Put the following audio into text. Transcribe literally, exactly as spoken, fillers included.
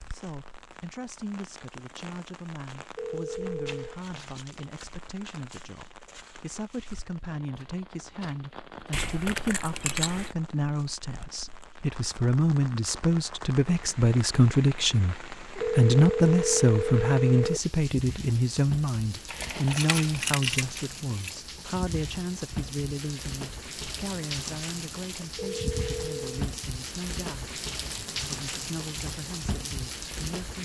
So, entrusting Liska to the charge of a man who was lingering hard by in expectation of the job, he suffered his companion to take his hand and to lead him up the dark and narrow stairs. It was for a moment disposed to be vexed by this contradiction, and not the less so from having anticipated it in his own mind, and knowing how just it was. Hardly a chance of his really losing it. Carriers are under great temptation to handle these things, no doubt, but Missus Nobles apprehensively, and